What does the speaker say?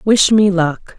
Wish me luck.